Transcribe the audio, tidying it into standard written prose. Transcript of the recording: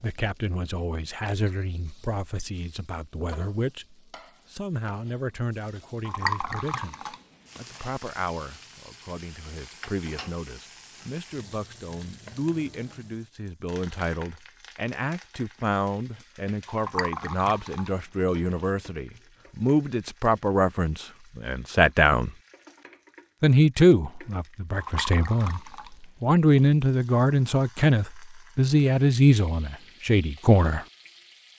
The captain was always hazarding prophecies about the weather, which somehow never turned out according to his predictions. At the proper hour, according to his previous notice, Mr. Buckstone duly introduced his bill entitled, "An Act to Found and Incorporate the Knobs Industrial University," moved its proper reference, and sat down. Then he, too, left the breakfast table and, wandering into the garden, saw Kenneth busy at his easel in a shady corner.